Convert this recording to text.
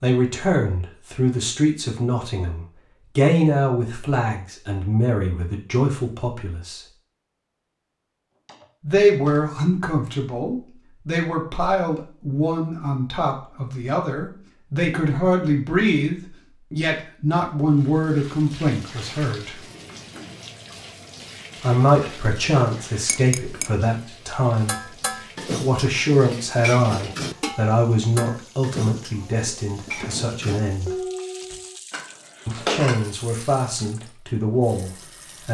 They returned through the streets of Nottingham, gay now with flags and merry with a joyful populace. They were uncomfortable. They were piled one on top of the other. They could hardly breathe, yet not one word of complaint was heard. I might perchance escape it for that time, but what assurance had I that I was not ultimately destined to such an end? Chains were fastened to the wall,